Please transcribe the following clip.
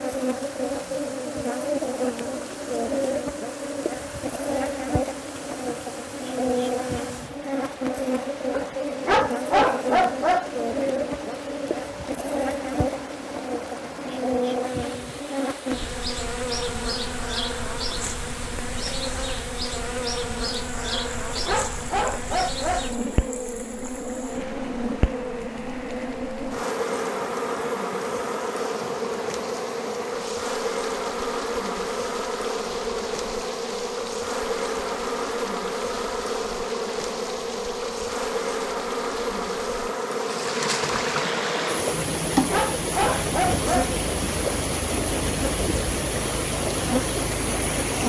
(no speech)